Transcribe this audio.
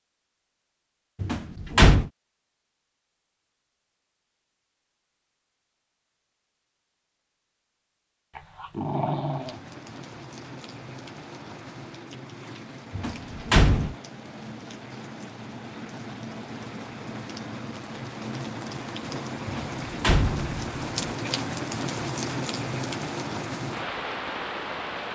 (no speech)